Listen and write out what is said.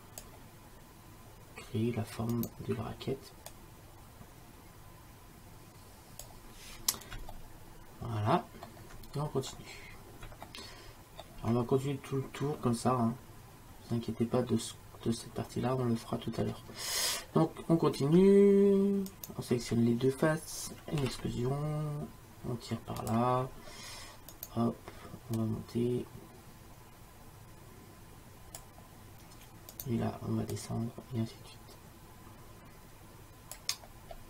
créer la forme de braquette. Voilà, et on continue. Alors on va continuer tout le tour comme ça, hein. Ne vous inquiétez pas de cette partie là, on le fera tout à l'heure. Donc on continue, on sélectionne les deux faces, une explosion, on tire par là, hop, on va monter, et là on va descendre, et ainsi de suite.